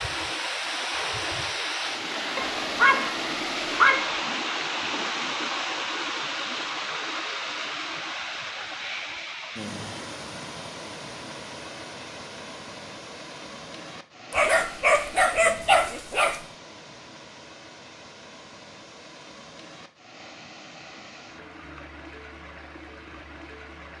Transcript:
(no speech)